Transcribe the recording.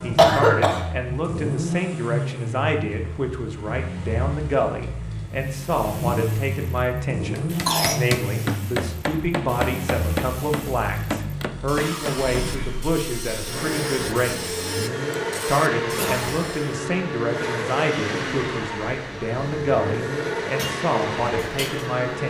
He started and looked in the same direction as I did, which was right down the gully, and saw what had taken my attention, namely the stooping bodies of a couple of blacks hurrying away through the bushes at a pretty good rate. Started and looked in the same direction as I did, which was right down the gully, and saw what had taken my attention.